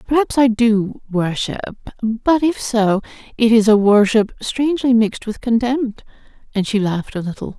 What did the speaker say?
Perhaps I do worship, but if so, it is a worship strangely mixed with contempt." And she laughed a little.